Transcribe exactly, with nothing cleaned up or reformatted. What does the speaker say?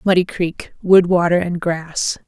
Muddy Creek, wood, water, and grass.